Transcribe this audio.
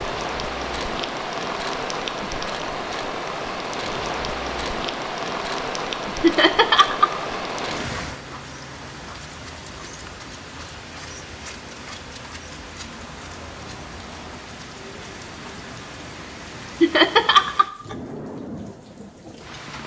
(no speech)